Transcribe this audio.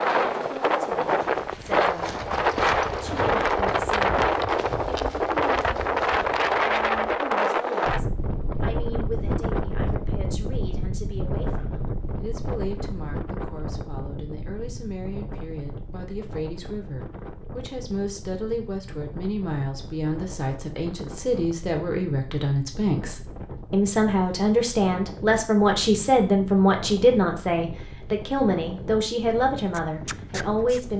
To be away from them. It is believed to mark the course followed in the early Sumerian period by the Euphrates River, which has moved steadily westward many miles beyond the sites of ancient cities that were erected on its banks. Somehow to understand, less from what she said than from what she did not say, that Kilmeny, though she had loved her mother, had always been